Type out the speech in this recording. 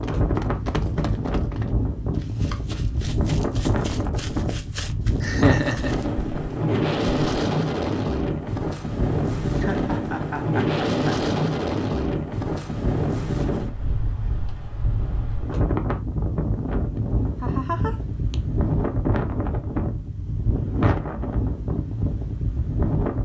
(no speech)